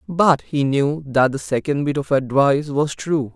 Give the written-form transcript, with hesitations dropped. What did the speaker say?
But he knew that the second bit of advice was true.